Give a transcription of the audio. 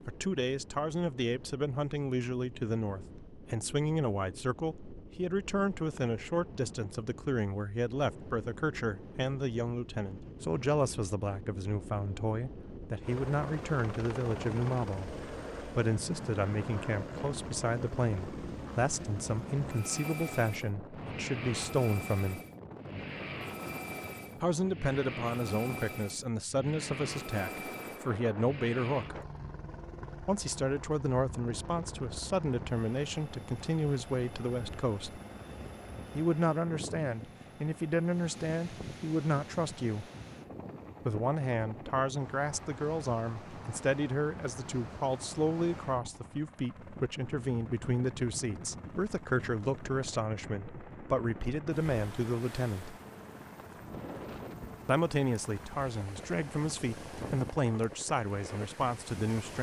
For 2 days, Tarzan of the Apes had been hunting leisurely to the north, and swinging in a wide circle, he had returned to within a short distance of the clearing where he had left Bertha Kircher and the young lieutenant. So jealous was the Black of his newfound toy that he would not return to the village of Numabo, but insisted on making camp close beside the plain, lest in some inconceivable fashion it should be stolen from him. Tarzan depended upon his own quickness and the suddenness of his attack, for he had no bait or hook. Once he started toward the north in response to a sudden determination to continue his way to the west coast. He would not understand, and if he didn't understand, he would not trust you. With one hand, Tarzan grasped the girl's arm and steadied her as the two crawled slowly across the few feet which intervened between the two seats. Bertha Kircher looked her astonishment, but repeated the demand to the lieutenant. Simultaneously, Tarzan was dragged from his feet, and the plane lurched sideways in response to the new strength.